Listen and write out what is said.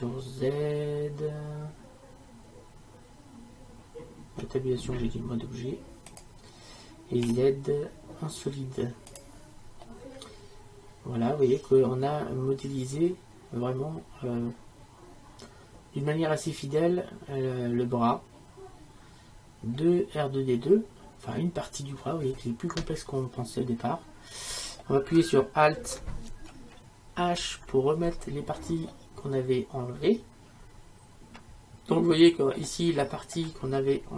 sur Z. La tabulation, j'ai dit mode objet. Et Z en solide. Voilà, vous voyez qu'on a modélisé vraiment d'une manière assez fidèle le bras de R2D2, enfin une partie du bras. Vous voyez que c'est plus complexe qu'on pensait au départ. On va appuyer sur Alt H pour remettre les parties qu'on avait enlevées. Donc vous voyez que ici la partie qu'on avait